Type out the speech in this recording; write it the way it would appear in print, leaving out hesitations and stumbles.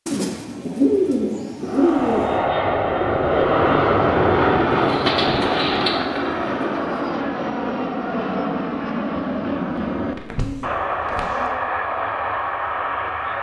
(no speech)